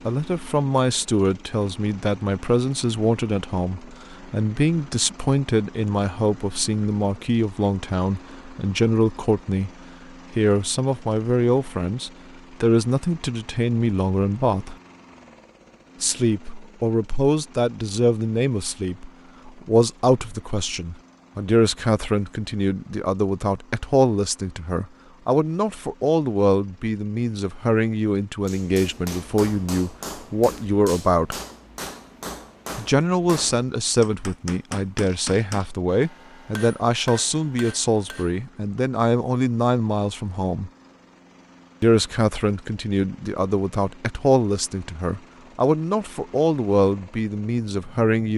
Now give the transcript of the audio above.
A letter from my steward tells me that my presence is wanted at home, and being disappointed in my hope of seeing the Marquis of Longtown and General Courtney, here some of my very old friends, there is nothing to detain me longer in Bath. Sleep, or repose that deserved the name of sleep, was out of the question. "My dearest Catherine," continued the other without at all listening to her, "I would not for all the world be the means of hurrying you into an engagement before you knew what you were about. The General will send a servant with me, I dare say, half the way, and then I shall soon be at Salisbury, and then I am only 9 miles from home." "Dearest Catherine," continued the other without at all listening to her, "I would not for all the world be the means of hurrying you